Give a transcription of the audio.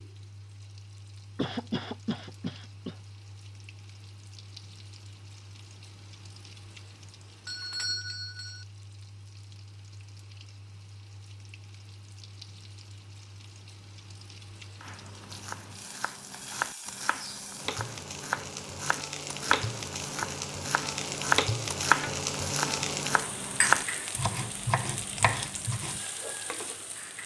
(no speech)